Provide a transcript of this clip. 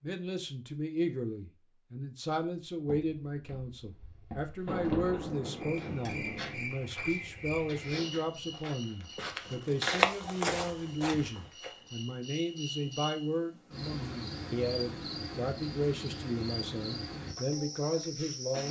Men listened to me eagerly, and in silence awaited my counsel. After my words they spoke not, and my speech fell as raindrops upon me. But they sing of me now in derision, and my name is a byword among them." He added, "God be gracious to you, my son." Then, because of his long